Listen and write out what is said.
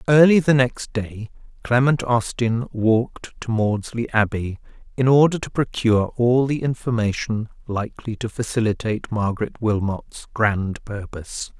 Early the next day, Clement Austin walked to Maudsley Abbey in order to procure all the information likely to facilitate Margaret Wilmot's grand purpose.